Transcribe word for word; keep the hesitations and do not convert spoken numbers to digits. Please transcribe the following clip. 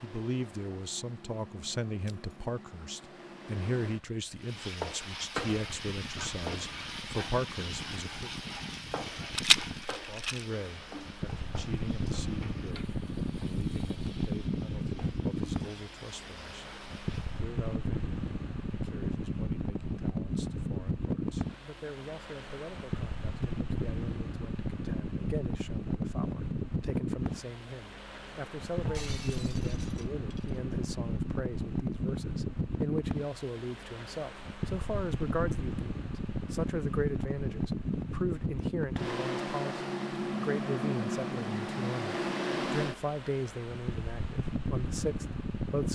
He believed there was some talk of sending him to Parkhurst, and here he traced the influence which T X would exercise, for Parkhurst was a Faulkner Ray, after cheating and deceiving Bill, and leaving him to pay the penalty of his older trustworthiness, cleared out of England and carried his money-making talents to foreign parts. But there was also a political compact in which the Ionians went to contend, again as shown by the following, taken from the same hymn. After celebrating the dealing and dance delivered, he ends his song of praise with these verses, in which he also alludes to himself. So far as regards the Athenians, such are the great advantages proved inherent to the land's policy, a great ravine separating the two armies. During five days they remained inactive. On the sixth,